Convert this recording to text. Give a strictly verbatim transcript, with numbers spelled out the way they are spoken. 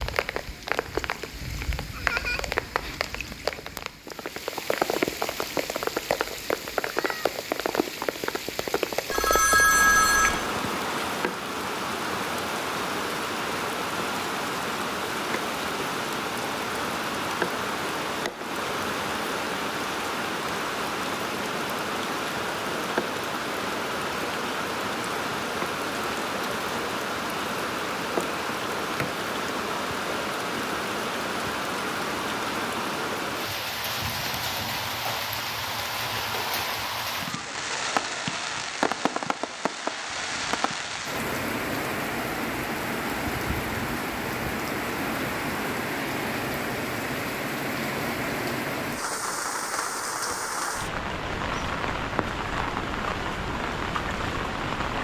(no speech)